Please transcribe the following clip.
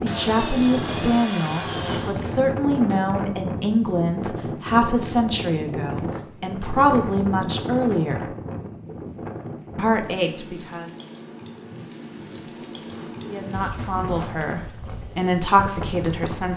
The Japanese Spaniel was certainly known in England half a century ago, and probably much earlier. Her heart ached because he had not fondled her and intoxicated her senses.